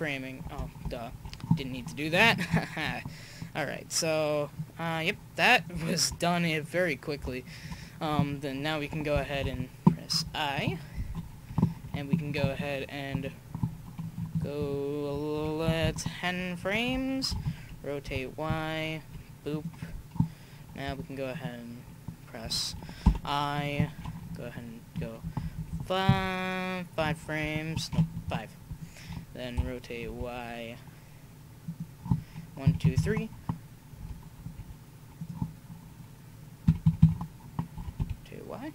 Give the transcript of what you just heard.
framing. Oh, duh. Didn't need to do that. Alright, so, yep, that was done very quickly. Then now we can go ahead and press I, and we can go ahead and go 10 frames, rotate Y, boop. Now we can go ahead and press I, go ahead and go 5 frames, no, 5. Then rotate Y, 1, 2, 3. Rotate Y.